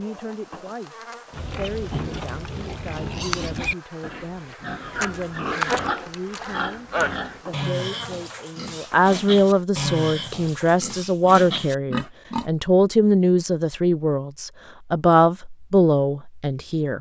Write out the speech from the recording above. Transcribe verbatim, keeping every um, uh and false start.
He turned it twice. Fairies came down from the sky to do whatever he told them. And when he turned it three times, the very great angel Azrael of the sword came dressed as a water carrier and told him the news of the three worlds, above, below, and here.